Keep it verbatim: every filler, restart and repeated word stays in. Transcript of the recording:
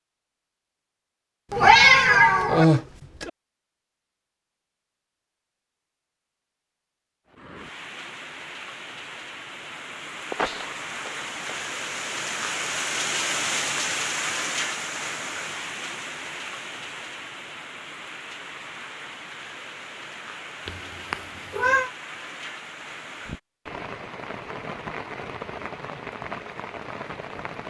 Uh.